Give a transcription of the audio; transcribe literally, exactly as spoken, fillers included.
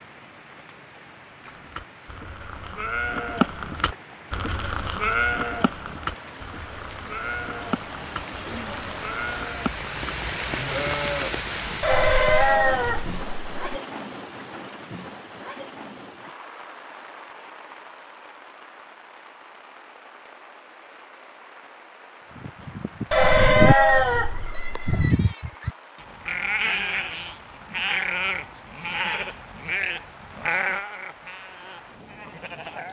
(no speech)